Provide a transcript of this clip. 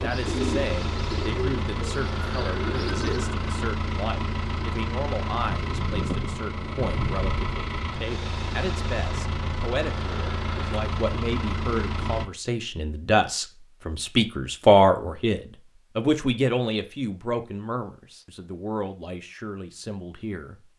That is to say, they proved that a certain color will exist in a certain light if a normal eye is placed at a certain point relatively to the table. At its best, poetic lore is like what may be heard in conversation in the dusk from speakers far or hid, of which we get only a few broken murmurs. The world lies surely symboled here,